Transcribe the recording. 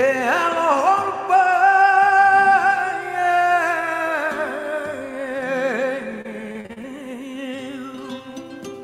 (no speech)